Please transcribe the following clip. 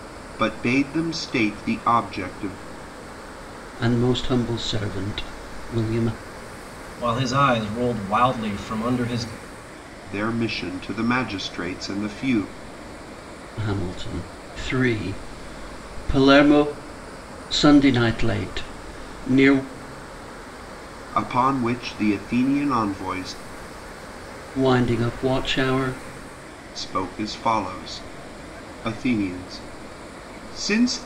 but bade them state the object of... And most humble servant, William, while his eyes rolled wildly from under his... their mission to the magistrates and the few. Hamilton. 3. Palermo, Sunday night late, near... Upon which the Athenian envoys, winding up watch hour, spoke as follows. Athenians. Since